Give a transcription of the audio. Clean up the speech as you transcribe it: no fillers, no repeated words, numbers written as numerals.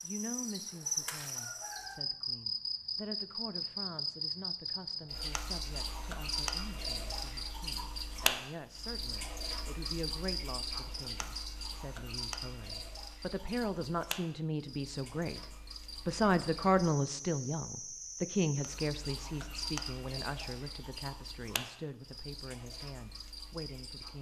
You know, Monsieur Fouquet, said the Queen, that at the court of France it is not the custom for a subject to offer anything to his king. Yes, certainly. It would be a great loss for the kingdom, said Louise Paulet. But the peril does not seem to me to be so great. Besides, the cardinal is still young. The king had scarcely ceased speaking when an usher lifted the tapestry and stood with a paper in his hand, waiting for the king.